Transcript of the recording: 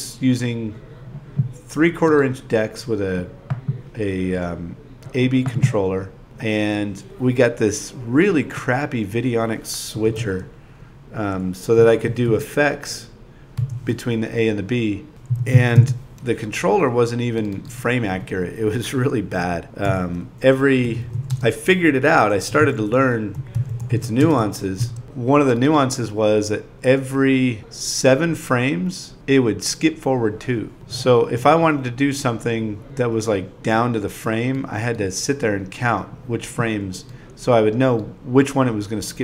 using 3/4 inch decks with a AB controller, and we got this really crappy Videonics switcher so that I could do effects between the A and the B, and the controller wasn't even frame accurate. It was really bad. I figured it out. I started to learn its nuances. One of the nuances was that every 7 frames it would skip forward 2. So if I wanted to do something that was like down to the frame, I had to sit there and count which frames so I would know which one it was going to skip